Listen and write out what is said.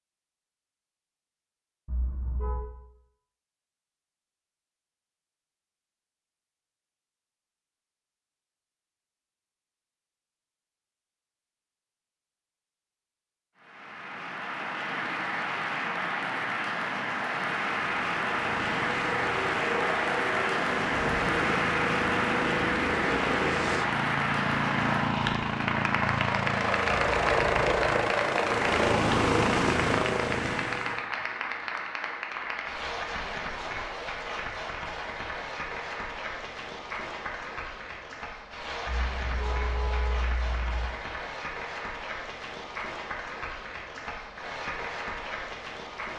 (no speech)